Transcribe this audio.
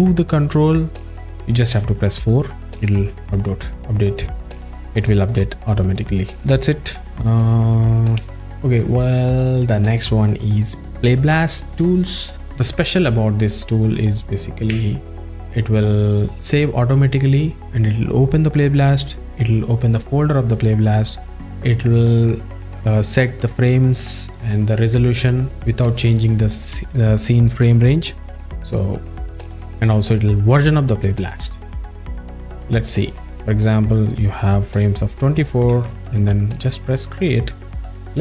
move the control, you just have to press 4. It'll update. It will update automatically. That's it. Okay, well, the next one is PlayBlast tools. The special about this tool is basically it will save automatically and it will open the PlayBlast. It will open the folder of the PlayBlast. It will set the frames and the resolution without changing the scene frame range. So, and also it will version up the PlayBlast. Let's see. For example, you have frames of 24 and then just press create.